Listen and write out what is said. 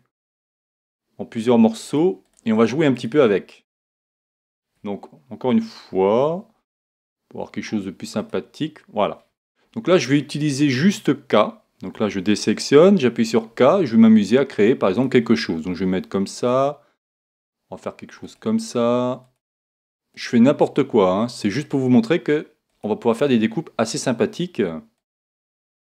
en plusieurs morceaux et on va jouer un petit peu avec. Donc encore une fois, pour avoir quelque chose de plus sympathique, voilà. Donc là je vais utiliser juste K, donc là je désélectionne, j'appuie sur K, je vais m'amuser à créer par exemple quelque chose. Donc je vais mettre comme ça, on va faire quelque chose comme ça. Je fais n'importe quoi, hein. C'est juste pour vous montrer que on va pouvoir faire des découpes assez sympathiques.